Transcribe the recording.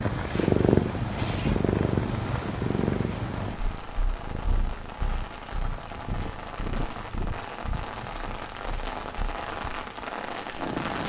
(no speech)